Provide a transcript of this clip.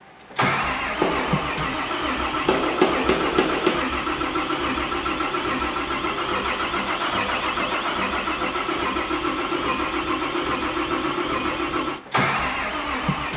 (no speech)